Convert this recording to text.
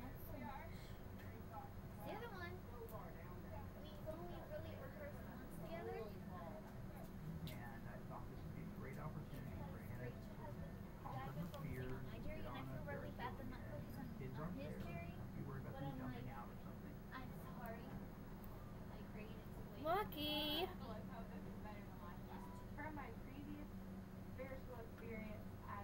The other one, we've only really rehearsed once together. And I thought this would be a great opportunity for Anna to conquer her fears, get on a ferry boat, and kids aren't there. You worry about them jumping out or something. I'm sorry. Lucky! From my previous Ferris wheel experience,